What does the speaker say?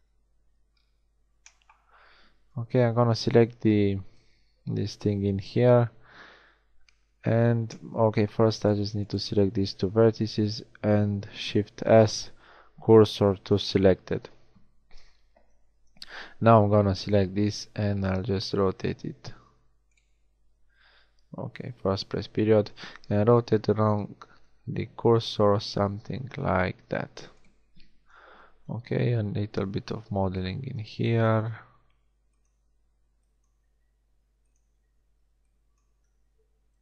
Okay, I'm gonna select this thing in here, and okay, first I just need to select these two vertices and Shift S, cursor to selected. Now I'm gonna select this and I'll just rotate it. Okay, first press period and rotate around the cursor, something like that. Okay, a little bit of modeling in here.